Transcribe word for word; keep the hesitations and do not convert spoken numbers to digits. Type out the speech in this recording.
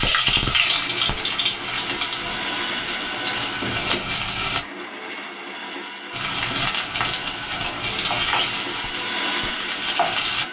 (no speech)